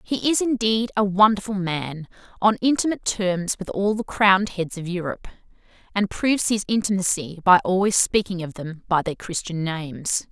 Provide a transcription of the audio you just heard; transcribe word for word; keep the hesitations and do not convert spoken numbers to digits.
He is indeed a wonderful man, on intimate terms with all the crowned heads of Europe, and proves his intimacy by always speaking of them by their Christian names.